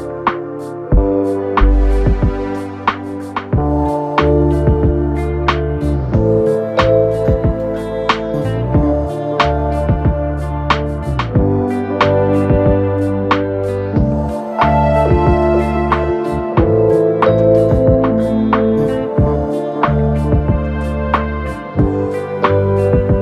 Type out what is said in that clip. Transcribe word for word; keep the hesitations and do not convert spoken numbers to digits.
(no speech)